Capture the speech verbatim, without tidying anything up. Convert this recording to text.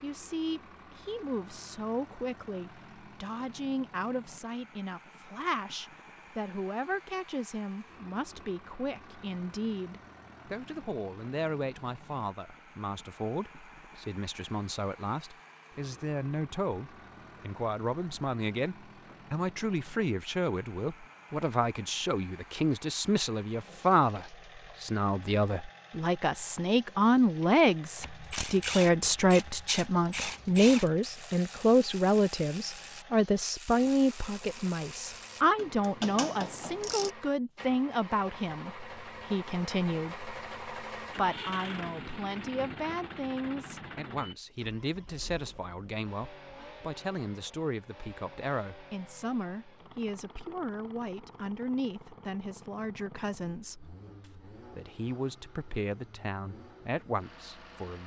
You see, he moved so quickly, dodging out of sight in a flash, that whoever catches him must be quick indeed. "Go to the hall and there await my father, Master Ford," said Mistress Monceux at last. "Is there no toll?" inquired Robin, smiling again. "Am I truly free of Sherwood, Will?" "What if I could show you the King's dismissal of your father?" snarled the other. "Like a snake on legs," declared Striped Chipmunk. Neighbors and close relatives are the spiny pocket mice. "I don't know a single good thing about him," he continued, "but I know plenty of bad things." At once he'd endeavoured to satisfy old Gamewell by telling him the story of the peacocked arrow. "In summer he is a purer white underneath than his larger cousins." That he was to prepare the town at once for a